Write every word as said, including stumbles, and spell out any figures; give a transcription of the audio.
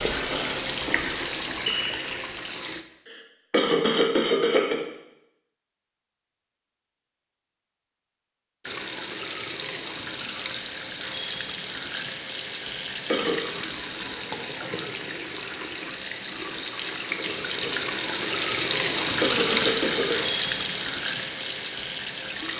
(no speech)